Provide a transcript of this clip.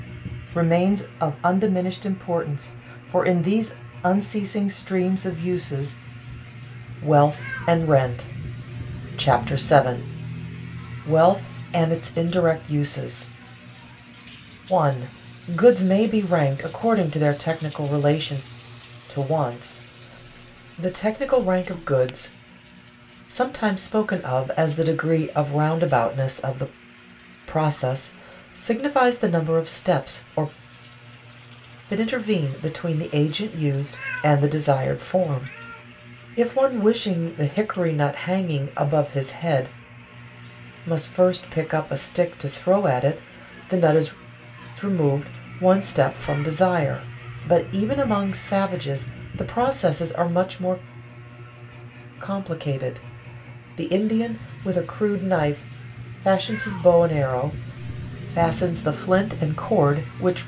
remains of undiminished importance, for in these unceasing streams of uses, wealth and rent. Chapter 7. Wealth and its indirect uses. 1. Goods may be ranked according to their technical relation to wants. The technical rank of goods, sometimes spoken of as the degree of roundaboutness of the process, signifies the number of steps that intervene between the agent used and the desired form. If one wishing the hickory nut hanging above his head must first pick up a stick to throw at it, the nut is removed one step from desire. But even among savages, the processes are much more complicated. The Indian, with a crude knife, fashions his bow and arrow, fastens the flint and cord which